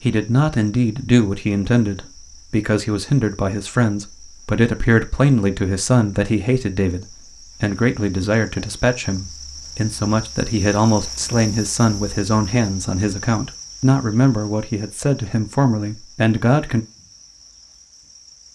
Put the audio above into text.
He did not indeed do what he intended, because he was hindered by his friends, but it appeared plainly to his son that he hated David, and greatly desired to dispatch him, insomuch that he had almost slain his son with his own hands on his account, not remember what he had said to him formerly, and God